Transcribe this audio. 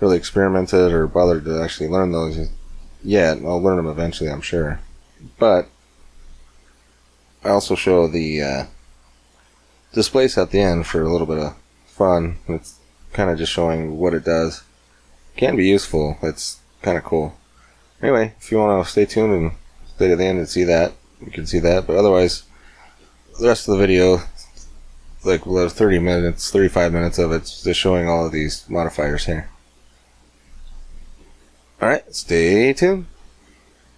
really experimented or bothered to actually learn those yet. I'll learn them eventually, I'm sure. But I also show the displace at the end for a little bit of fun. It's kind of just showing what it does. It can be useful. It's kind of cool. Anyway, if you want to stay tuned and stay to the end and see that, you can see that. But otherwise, the rest of the video, like 30 minutes, 35 minutes of it's just showing all of these modifiers here. Alright, stay tuned.